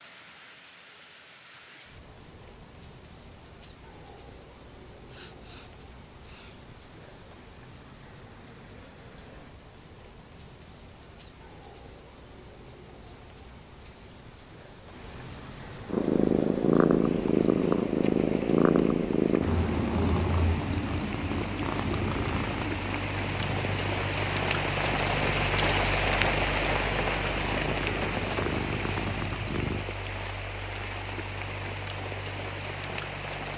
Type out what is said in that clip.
(no speech)